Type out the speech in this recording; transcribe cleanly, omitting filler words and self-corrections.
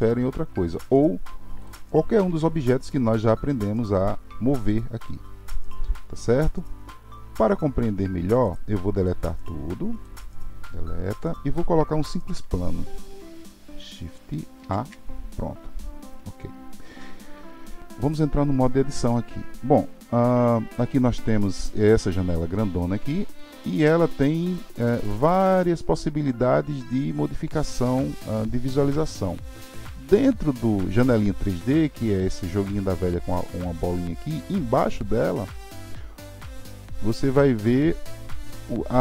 opera em outra coisa, ou qualquer um dos objetos que nós já aprendemos a mover aqui, tá certo? Para compreender melhor, eu vou deletar tudo, deleta, e vou colocar um simples plano, Shift A, pronto, ok. Vamos entrar no modo de edição aqui. Bom, aqui nós temos essa janela grandona aqui, e ela tem várias possibilidades de modificação de visualização. Dentro do janelinha 3D, que é esse joguinho da velha com uma bolinha aqui, embaixo dela você vai ver